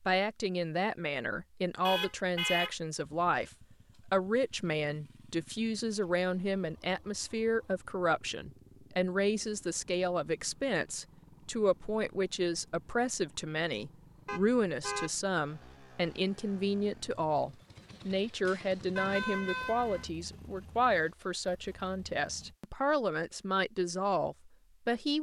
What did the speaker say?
By acting in that manner in all the transactions of life, a rich man diffuses around him an atmosphere of corruption and raises the scale of expense to a point which is oppressive to many, ruinous to some, and inconvenient to all. Nature had denied him the qualities required for such a contest. Parliaments might dissolve, but he